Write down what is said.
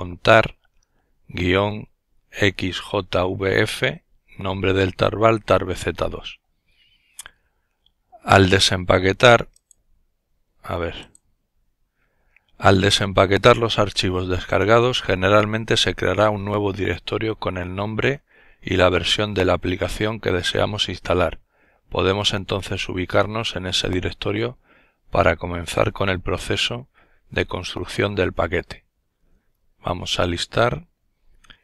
contar guión XJVF, nombre del tarbal tarbz2. Al desempaquetar los archivos descargados, generalmente se creará un nuevo directorio con el nombre y la versión de la aplicación que deseamos instalar. Podemos entonces ubicarnos en ese directorio para comenzar con el proceso de construcción del paquete. Vamos a listar